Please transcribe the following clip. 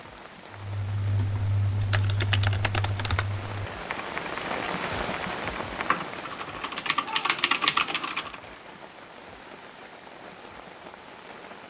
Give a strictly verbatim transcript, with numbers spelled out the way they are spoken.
(no speech)